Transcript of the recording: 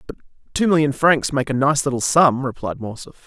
2 million francs make a nice little sum, replied Morcerf.